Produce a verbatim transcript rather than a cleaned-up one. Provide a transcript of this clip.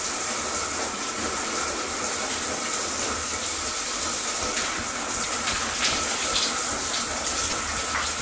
(no speech)